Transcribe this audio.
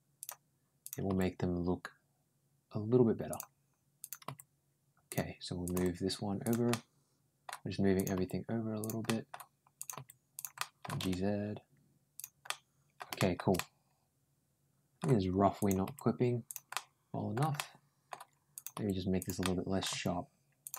it will make them look a little bit better. Okay, so we'll move this one over. I'm just moving everything over a little bit. GZ. Okay, cool. It is roughly not clipping well enough. Maybe just make this a little bit less sharp.